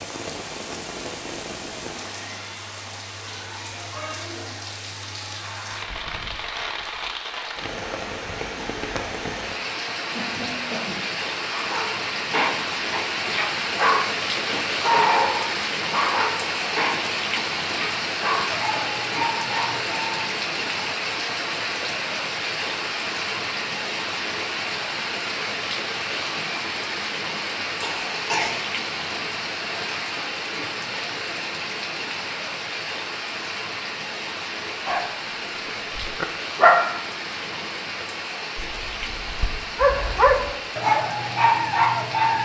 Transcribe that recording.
(no speech)